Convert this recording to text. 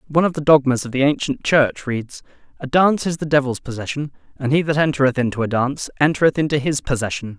One of the dogmas of the ancient church reads, "A dance is the devil's possession, and he that entereth into a dance entereth into his possession."